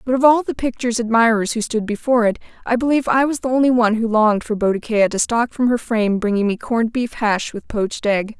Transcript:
But of all the picture's admirers who stood before it, I believe I was the only one who longed for Boadicea to stalk from her frame bringing me corned beef hash with poached egg.